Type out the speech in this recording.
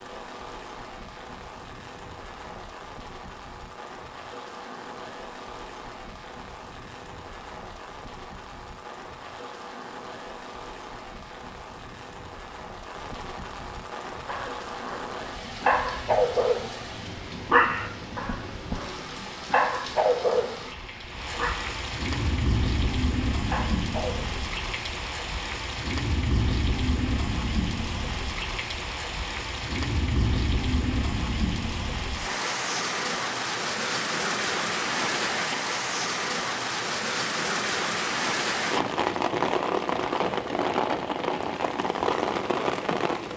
(no speech)